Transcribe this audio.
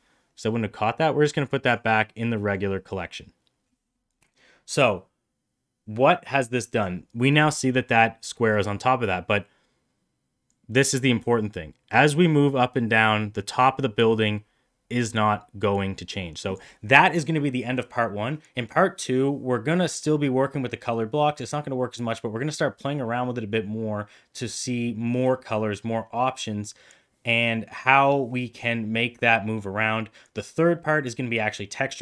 So I wouldn't have caught that. We're just going to put that back in the regular collection. So what has this done? We now see that that square is on top of that, but this is the important thing. As we move up and down, the top of the building is not going to change. So that is going to be the end of part 1. In part 2, we're going to still be working with the colored blocks. It's not going to work as much, but we're going to start playing around with it a bit more to see more colors, more options, and how we can make that move around. The third part is going to be actually texture.